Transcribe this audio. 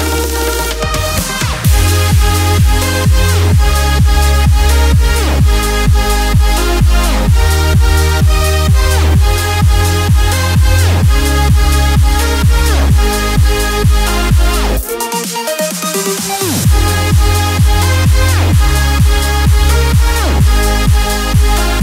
(no speech)